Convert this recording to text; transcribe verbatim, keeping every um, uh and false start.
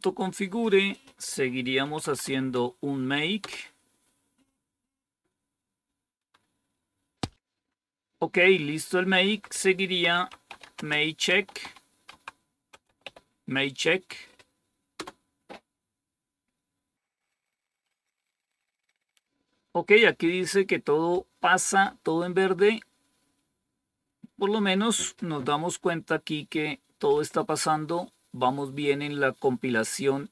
configure, seguiríamos haciendo un make. Ok, listo el make. Seguiría make check. Make check. Ok, aquí dice que todo pasa, todo en verde. Por lo menos nos damos cuenta aquí que todo está pasando. Vamos bien en la compilación